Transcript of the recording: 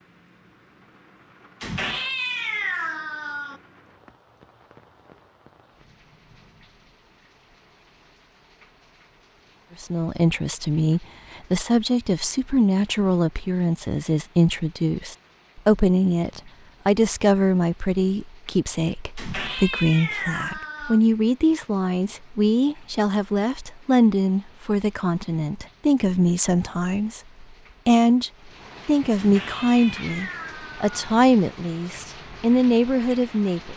Personal interest to me, the subject of supernatural appearances is introduced. Opening it, I discover my pretty keepsake, the green flag. When you read these lines, we shall have left London for the continent. Think of me sometimes, and think of me kindly, a time at least, in the neighborhood of Naples.